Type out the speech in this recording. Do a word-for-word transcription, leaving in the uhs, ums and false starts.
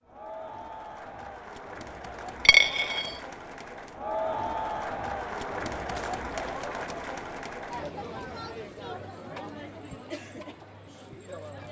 (no speech)